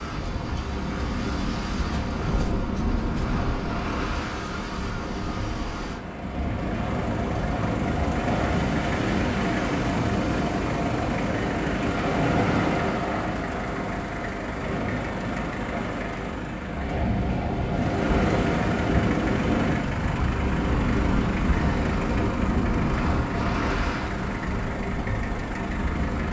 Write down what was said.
(no speech)